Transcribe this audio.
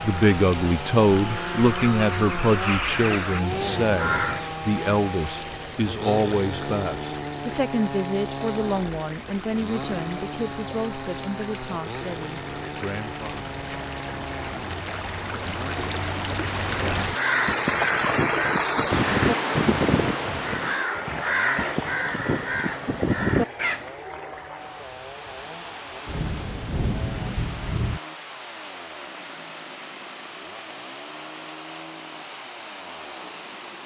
The big ugly toad, looking at her pudgy children, said, "The eldest is always best." The second visit was a long one, and when he returned, the kid was roasted and the repast ready. Grandfather.